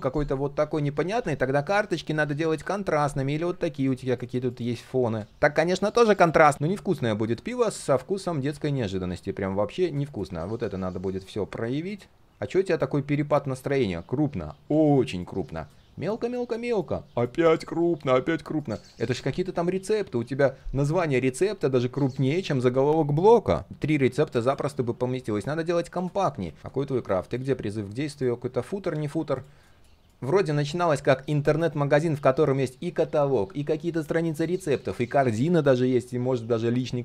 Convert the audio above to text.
какой-то вот такой непонятный, тогда карточки надо делать контрастными, или вот такие у тебя какие тут есть фоны. Так, конечно, тоже контраст, но невкусное будет пиво со вкусом детской неожиданности, прям вообще невкусно. Вот это надо будет все проявить. А что у тебя такой перепад настроения? Крупно, очень крупно. Мелко-мелко-мелко. Опять крупно, опять крупно. Это же какие-то там рецепты. У тебя название рецепта даже крупнее, чем заголовок блока. 3 рецепта запросто бы поместилось. Надо делать компактнее. Какой твой крафт? И где призыв к действию? Какой-то футер, не футер? Вроде начиналось как интернет-магазин, в котором есть и каталог, и какие-то страницы рецептов, и корзина даже есть, и может даже личный